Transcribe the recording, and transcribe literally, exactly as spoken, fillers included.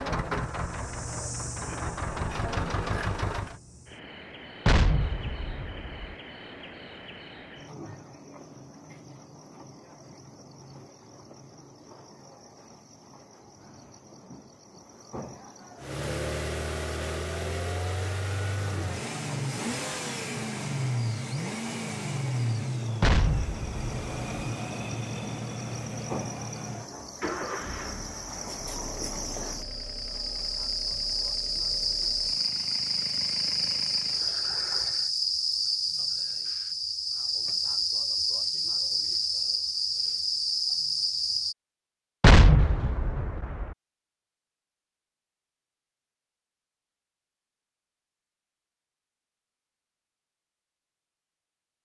(no speech)